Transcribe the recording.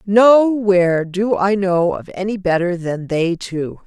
Nowhere do I know of any better than they two.